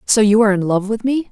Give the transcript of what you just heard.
So you are in love with me?